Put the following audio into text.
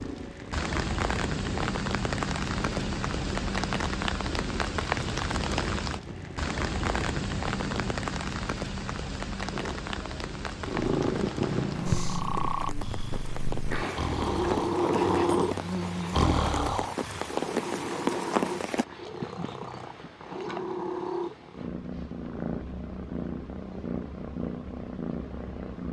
(no speech)